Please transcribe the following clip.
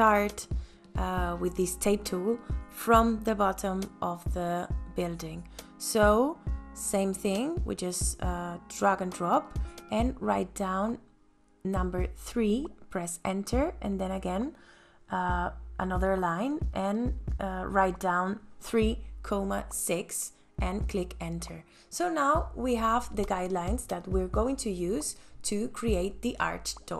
start with this tape tool from the bottom of the building. So same thing, we just drag and drop and write down number 3, press enter, and then again another line and write down 3,6 and click enter. So now we have the guidelines that we're going to use to create the arched door.